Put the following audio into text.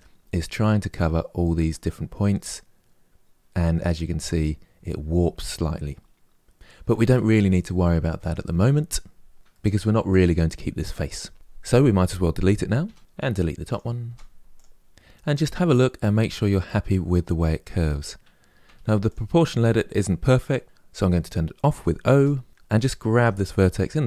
is trying to cover all these different points, and as you can see, it warps slightly. But we don't really need to worry about that at the moment, because we're not really going to keep this face. So we might as well delete it now, and delete the top one. And just have a look and make sure you're happy with the way it curves. Now the proportional edit isn't perfect, so I'm going to turn it off with O, and just grab this vertex in